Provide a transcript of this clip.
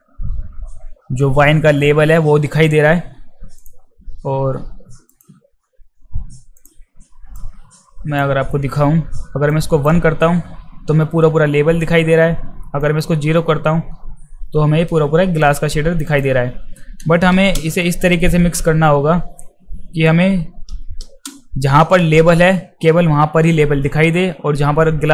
जो वाइन का लेबल है वो दिखाई दे रहा है। और मैं अगर आपको दिखाऊं, अगर मैं इसको 1 करता हूं तो मैं पूरा लेबल दिखाई दे रहा है। अगर मैं इसको 0 करता हूं तो हमें ये पूरा ग्लास का शेडर दिखाई दे रहा है। बट हमें इसे इस तरीके से मिक्स करना होगा कि हमें जहाँ पर लेबल है केवल वहाँ पर ही लेबल दिखाई दे और जहाँ पर